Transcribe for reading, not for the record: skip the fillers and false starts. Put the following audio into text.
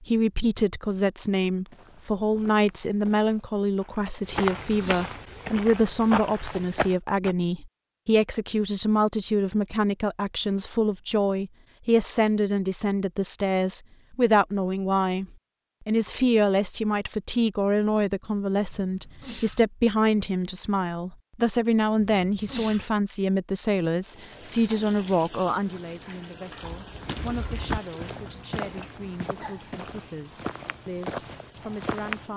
He repeated Cosette's name for whole nights in the melancholy loquacity of fever, and with the sombre obstinacy of agony. He executed a multitude of mechanical actions full of joy. He ascended and descended the stairs, without knowing why. In his fear lest he might fatigue or annoy the convalescent, he stepped behind him to smile. Thus every now and then he saw in fancy amid the sailors, seated on a rock or undulating in the vessel, one of the shadows which the shaded green with books and kisses lived from its grandfather